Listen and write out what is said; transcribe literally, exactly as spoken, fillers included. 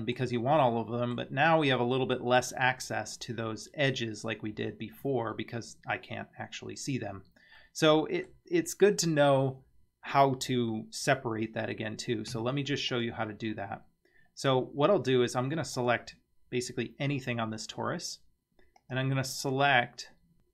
because you want all of them, but now we have a little bit less access to those edges like we did before because I can't actually see them. So it, it's good to know how to separate that again too. So let me just show you how to do that. So what I'll do is I'm going to select basically anything on this torus, and I'm going to select